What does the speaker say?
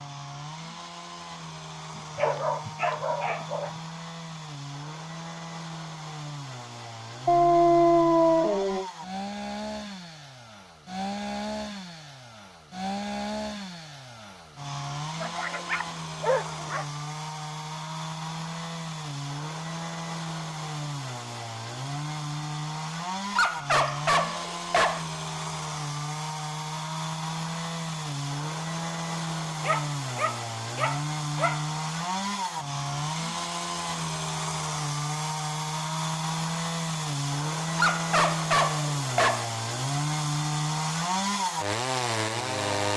(no speech)